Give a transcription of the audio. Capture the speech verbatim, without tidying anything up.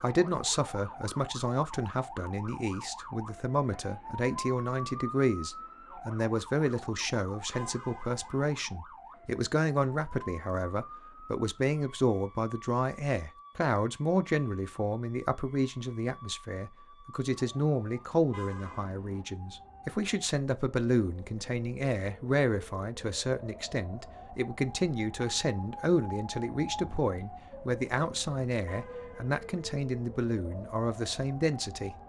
I did not suffer as much as I often have done in the east with the thermometer at eighty or ninety degrees, and there was very little show of sensible perspiration. It was going on rapidly, however, but was being absorbed by the dry air. Clouds more generally form in the upper regions of the atmosphere because it is normally colder in the higher regions. If we should send up a balloon containing air rarefied to a certain extent, it would continue to ascend only until it reached a point where the outside air and that contained in the balloon are of the same density.